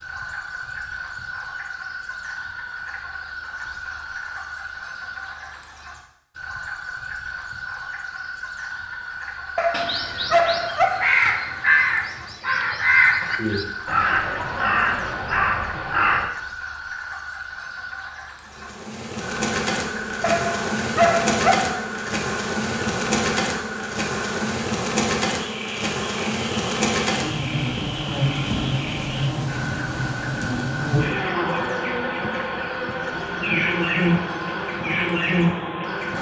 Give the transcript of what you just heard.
(no speech)